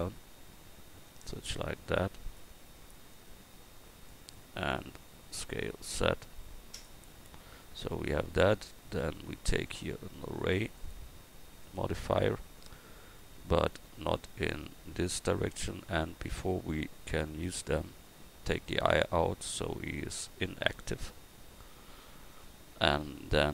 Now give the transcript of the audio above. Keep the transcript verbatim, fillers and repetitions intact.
such like that, and scale set. So we have that. Then we take here an array modifier, but not in this direction, and before we can use them, take the eye out so he is inactive, and then